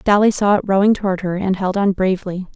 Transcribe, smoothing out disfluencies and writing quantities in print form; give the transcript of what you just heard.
Dally saw it rowing toward her and held on bravely.